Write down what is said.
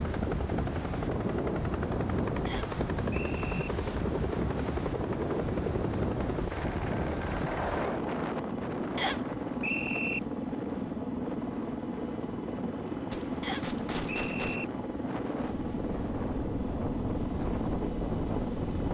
(no speech)